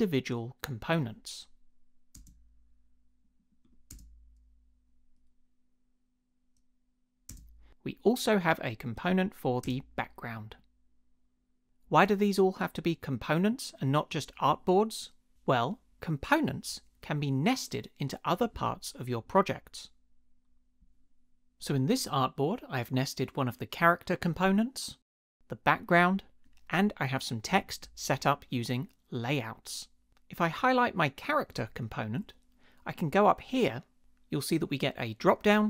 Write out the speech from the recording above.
individual components. We also have a component for the background. Why do these all have to be components and not just artboards? Well, components can be nested into other parts of your projects. So in this artboard, I have nested one of the character components, the background, and I have some text set up using layouts. If I highlight my character component, I can go up here. You'll see that we get a drop-down